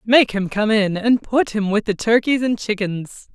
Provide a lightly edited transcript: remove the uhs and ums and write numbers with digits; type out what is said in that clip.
Make him come in and put him with the turkeys and chickens.